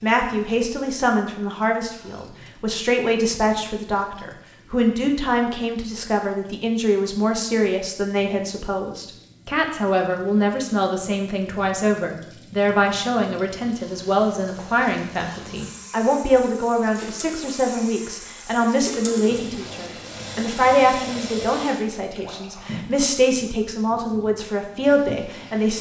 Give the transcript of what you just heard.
Matthew, hastily summoned from the harvest field, was straightway dispatched for the doctor, who in due time came to discover that the injury was more serious than they had supposed. Cats, however, will never smell the same thing twice over, thereby showing a retentive as well as an acquiring faculty. I won't be able to go around for 6 or 7 weeks, and I'll miss the new lady teacher. And the Friday afternoons they don't have recitations. Miss Stacy takes them all to the woods for a field day, and they